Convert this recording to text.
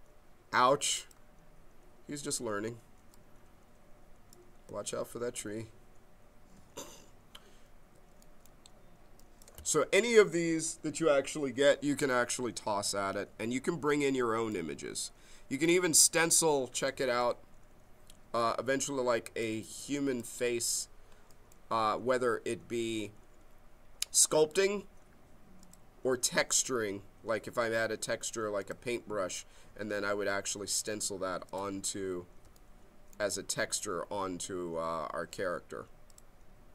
Ouch. He's just learning. Watch out for that tree. So any of these that you actually get, you can actually toss at it. And you can bring in your own images. You can even stencil, check it out, eventually like a human face, whether it be sculpting or texturing. Like if I had a texture like a paintbrush, and then I would actually stencil that onto, as a texture onto our character.